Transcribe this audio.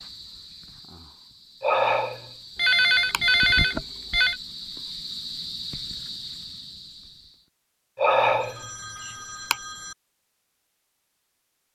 (no speech)